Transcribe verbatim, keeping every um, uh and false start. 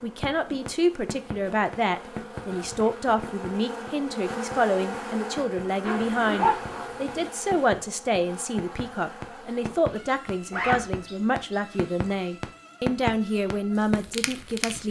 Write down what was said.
We cannot be too particular about that." Then he stalked off with the meek hen turkeys following and the children lagging behind. They did so want to stay and see the peacock, and they thought the ducklings and goslings were much luckier than they. Came down here when Mama didn't give us leave.